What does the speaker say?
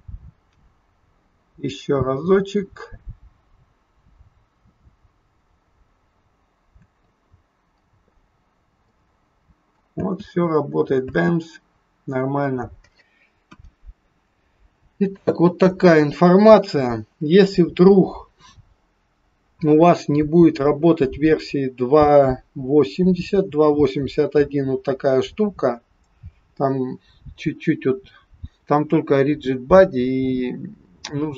Еще разочек. Вот все работает. Бэмс. Нормально. Итак, вот такая информация. Если вдруг у вас не будет работать версии 2.80, 2.81, вот такая штука. Там чуть-чуть вот, там только Rigid Body и нужно